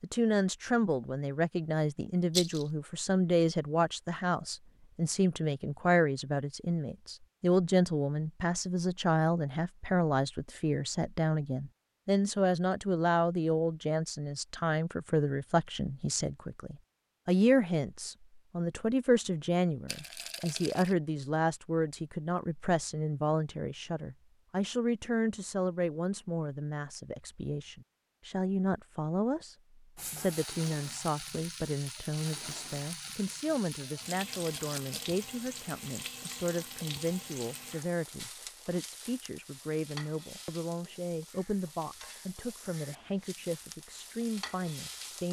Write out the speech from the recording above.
The two nuns trembled when they recognized the individual who for some days had watched the house and seemed to make inquiries about its inmates. The old gentlewoman, passive as a child and half paralyzed with fear, sat down again. Then, so as not to allow the old Jansenist time for further reflection, he said quickly, "A year hence, on the 21st of January, as he uttered these last words he could not repress an involuntary shudder, I shall return to celebrate once more the Mass of Expiation." "Shall you not follow us?" said the two nuns softly, but in a tone of despair. The concealment of this natural adornment gave to her countenance a sort of conventual severity, but its features were grave and noble. Blanchet opened the box and took from it a handkerchief of extreme fineness,